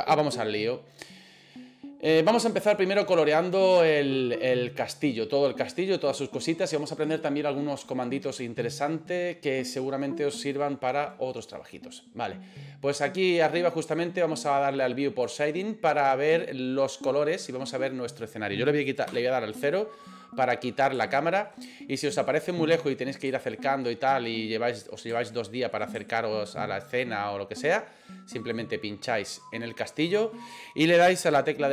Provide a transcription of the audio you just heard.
Vamos al lío. Vamos a empezar primero coloreando el castillo, todo el castillo, todas sus cositas, y vamos a aprender también algunos comanditos interesantes que seguramente os sirvan para otros trabajitos. Vale, pues aquí arriba justamente vamos a darle al View por Shading para ver los colores y vamos a ver nuestro escenario. Yo le voy a dar al 0 para quitar la cámara, y si os aparece muy lejos y tenéis que ir acercando y tal, y os lleváis 2 días para acercaros a la escena o lo que sea, simplemente pincháis en el castillo y le dais a la tecla de